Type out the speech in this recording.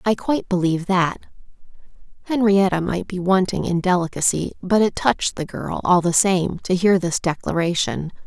I quite believe that. Henrietta might be wanting in delicacy, but it touched the girl all the same to hear this declaration.